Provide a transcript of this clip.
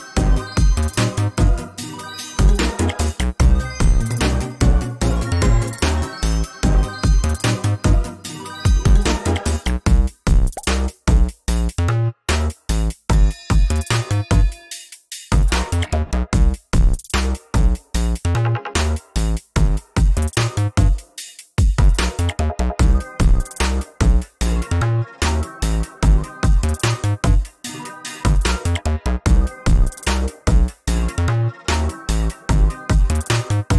(no speech)